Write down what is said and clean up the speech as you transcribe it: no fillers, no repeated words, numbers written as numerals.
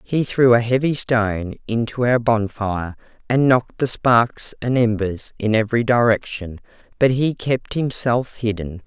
He threw a heavy stone into our bonfire and knocked the sparks and embers in every direction, but he kept himself hidden.